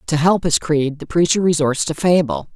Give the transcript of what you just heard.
To help his creed, the preacher resorts to fable.